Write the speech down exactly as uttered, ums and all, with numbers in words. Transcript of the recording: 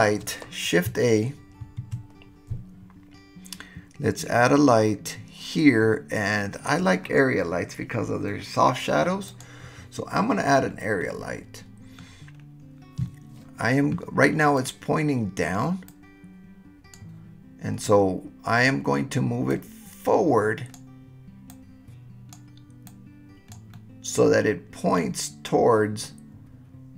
light, Shift A. Let's add a light here, and I like area lights because of their soft shadows. So I'm going to add an area light. I am right now it's pointing down, and so I am going to move it forward so that it points towards